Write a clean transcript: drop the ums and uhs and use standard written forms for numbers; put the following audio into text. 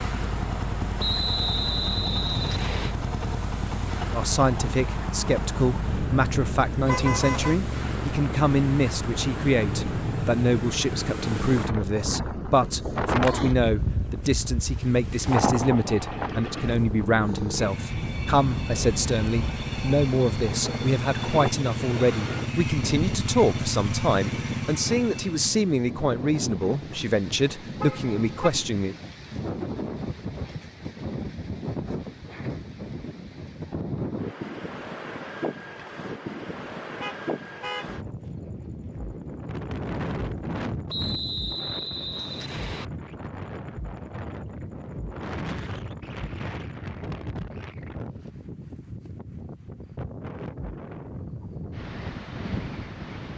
Our scientific, sceptical, matter-of-fact 19th century, he can come in mist which he create. That noble ship's captain proved him of this. But, from what we know, the distance he can make this mist is limited, and it can only be round himself. "Come," I said sternly, "no more of this. We have had quite enough already." We continued to talk for some time, and seeing that he was seemingly quite reasonable, she ventured, looking at me questioningly,